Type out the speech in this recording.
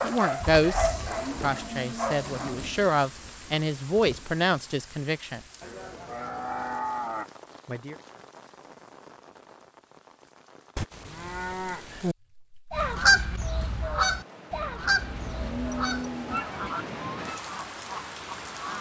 "You weren't ghosts," Crossjay said what he was sure of, and his voice pronounced his conviction. "My dear..."